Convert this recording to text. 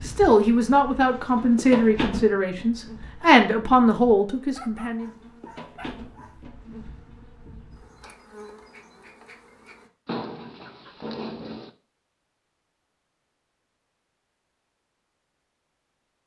Still, he was not without compensatory considerations, and, upon the whole, took his companion...